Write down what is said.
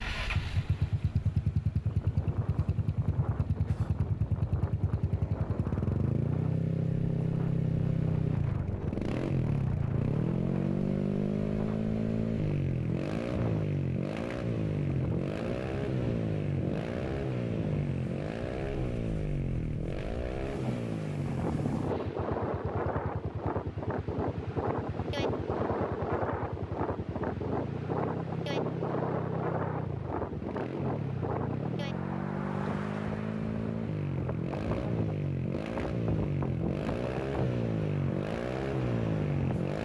(no speech)